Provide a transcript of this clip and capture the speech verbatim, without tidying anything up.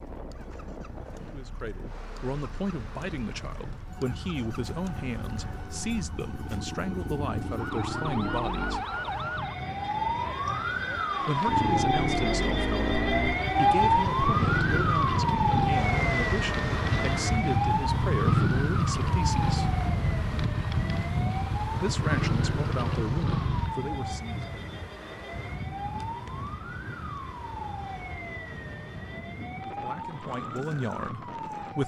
In his cradle, were on the point of biting the child when he, with his own hands, seized them and strangled the life out of their slimy bodies. When Hercules announced himself, however, he gave him a permit to go around his kingdom and, in addition, acceded to his prayer for the release of Theseus. This rationalist brought about their ruin, for they were seized. With black and white woolen yarn, with